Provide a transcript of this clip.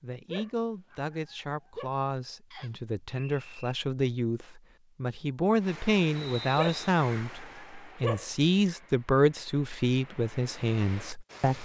The eagle dug its sharp claws into the tender flesh of the youth, but he bore the pain without a sound, and seized the bird's 2 feet with his hands.